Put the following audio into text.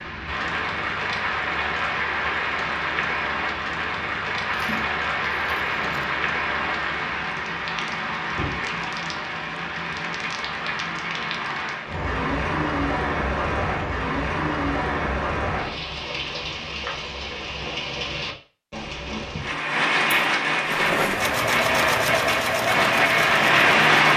(no speech)